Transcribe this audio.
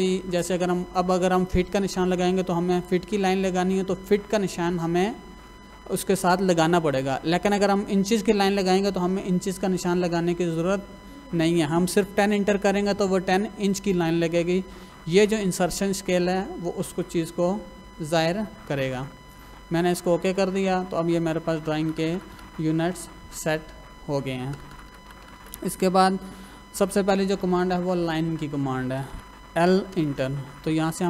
जैसे अगर हम फिट का निशान लगाएंगे तो हमें फिट की लाइन लगानी है, तो फिट का निशान हमें उसके साथ लगाना पड़ेगा। लेकिन अगर हम इंचज़ की लाइन लगाएंगे तो हमें इंचज़ का निशान लगाने की ज़रूरत नहीं है। हम सिर्फ 10 इंटर करेंगे तो वो 10 इंच की लाइन लगेगी। ये जो इंसर्शन स्केल है वो उसको चीज़ को ज़ाहिर करेगा। मैंने इसको ओके कर दिया, तो अब ये मेरे पास ड्राइंग के यूनिट्स सेट हो गए हैं। इसके बाद सबसे पहले जो कमांड है वो लाइन की कमांड है, L इंटर। तो यहाँ से